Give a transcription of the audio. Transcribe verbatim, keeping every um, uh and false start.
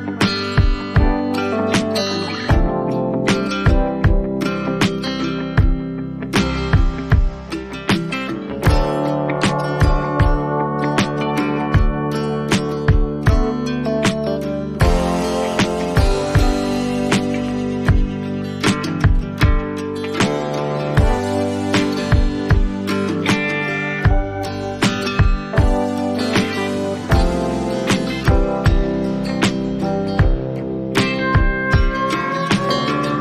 (no speech)